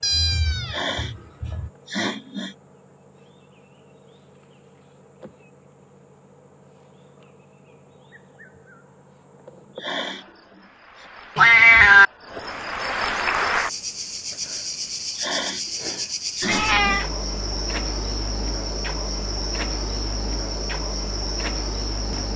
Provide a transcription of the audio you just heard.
(no speech)